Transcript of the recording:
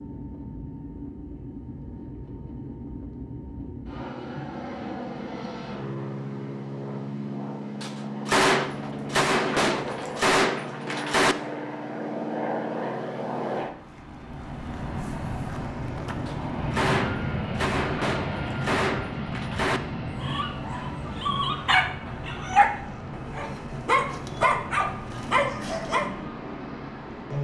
(no speech)